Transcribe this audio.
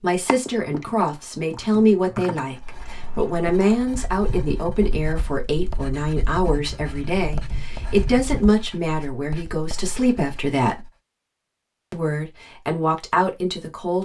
My sister and Crofts may tell me what they like, but when a man's out in the open air for 8 or 9 hours every day, it doesn't much matter where he goes to sleep after that. And walked out into the cold